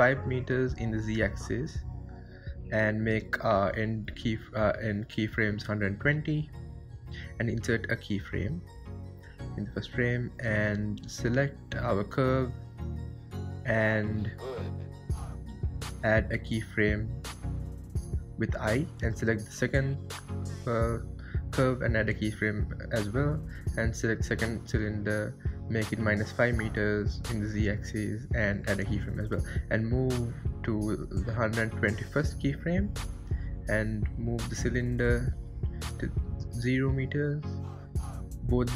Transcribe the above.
5 meters in the z-axis and make end keyframes 120 and insert a keyframe in the first frame and select our curve and add a keyframe with I and select the second curve and add a keyframe as well and select second cylinder, make it -5 meters in the z-axis and add a keyframe as well, and move to the 121st keyframe and move the cylinder to 0 meters, both